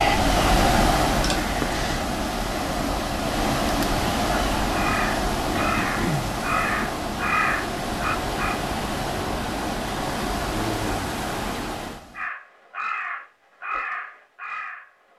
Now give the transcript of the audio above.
(no speech)